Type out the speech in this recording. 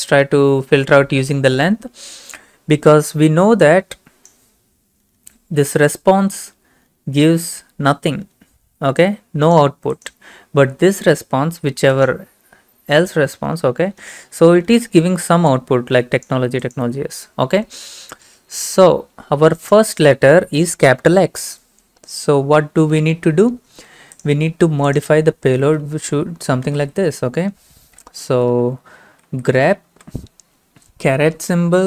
try to filter out using the length, because we know that this response gives nothing, okay, no output, but this response, whichever else response, okay, so it is giving some output like technology yes, okay. So our first letter is capital X. So what do we need to do? We need to modify the payload, which should something like this, okay. So grep caret symbol